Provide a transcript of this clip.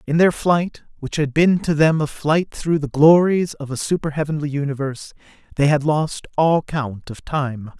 In their flight, which had been to them a flight through the glories of a superheavenly universe, they had lost all count of time.